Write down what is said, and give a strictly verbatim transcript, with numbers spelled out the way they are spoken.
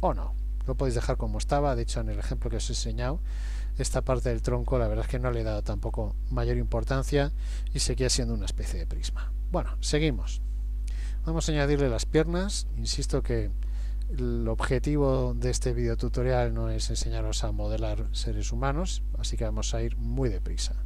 o no. Lo podéis dejar como estaba. De hecho, en el ejemplo que os he enseñado, esta parte del tronco la verdad es que no le he dado tampoco mayor importancia y seguía siendo una especie de prisma. Bueno, seguimos. Vamos a añadirle las piernas. Insisto que el objetivo de este video tutorial no es enseñaros a modelar seres humanos, así que vamos a ir muy deprisa.